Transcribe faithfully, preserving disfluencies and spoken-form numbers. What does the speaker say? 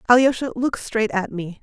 Alyosha looked straight at me.